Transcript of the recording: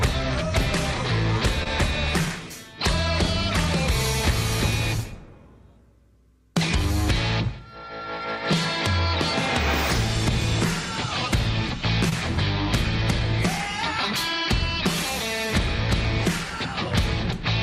(no speech)